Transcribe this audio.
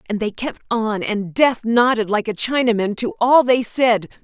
And they kept on, and Death nodded like a Chinaman to all they said,